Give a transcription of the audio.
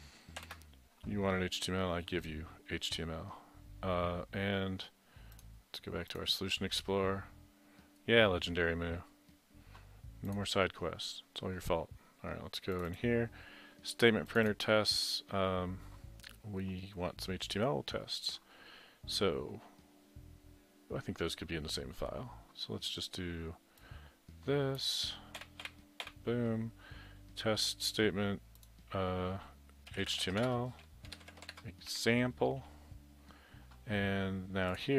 You wanted HTML, I give you HTML. And let's go back to our Solution Explorer. Yeah, Legendary Moo. No more side quests. It's all your fault. Alright, let's go in here. Statement printer tests. We want some HTML tests. So, I think those could be in the same file. So let's just do this. Boom. Test statement HTML. Example. And now here